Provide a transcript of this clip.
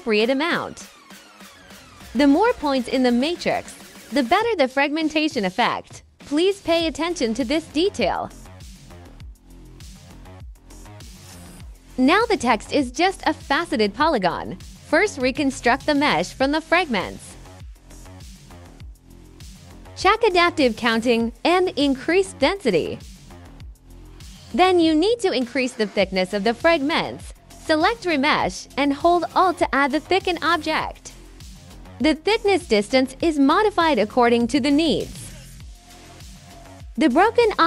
appropriate amount. The more points in the matrix, the better the fragmentation effect. Please pay attention to this detail. Now the text is just a faceted polygon. First, reconstruct the mesh from the fragments. Check adaptive counting and increase density. Then you need to increase the thickness of the fragments. Select Remesh and hold Alt to add the thicken object. The thickness distance is modified according to the needs. The broken